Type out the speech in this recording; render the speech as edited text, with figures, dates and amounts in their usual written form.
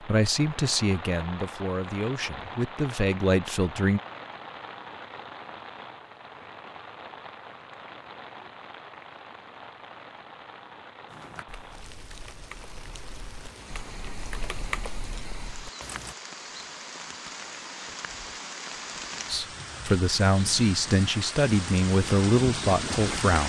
but I seemed to see again the floor of the ocean, with the vague light filtering. For the sound ceased, and she studied me with a little thoughtful frown.